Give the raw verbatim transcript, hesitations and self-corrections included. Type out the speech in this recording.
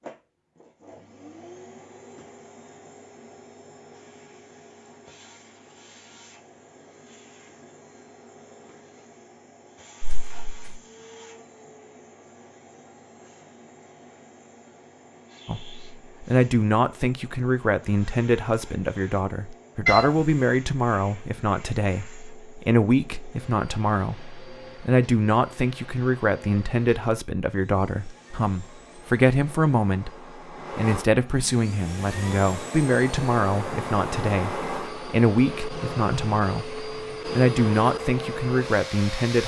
And I do not think you can regret the intended husband of your daughter. Your daughter will be married tomorrow, if not today. In a week, if not tomorrow. And I do not think you can regret the intended husband of your daughter. Hum, forget him for a moment, and instead of pursuing him, let him go. Be married tomorrow, if not today. In a week, if not tomorrow. And I do not think you can regret the intended